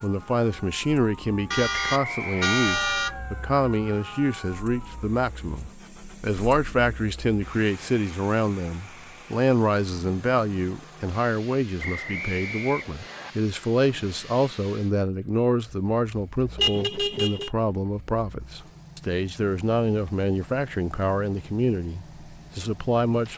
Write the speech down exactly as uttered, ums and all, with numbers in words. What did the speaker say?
When the finest machinery can be kept constantly in use, economy in its use has reached the maximum. As large factories tend to create cities around them, land rises in value and higher wages must be paid to workmen. It is fallacious also in that it ignores the marginal principle in the problem of profits. At this stage, there is not enough manufacturing power in the community to supply much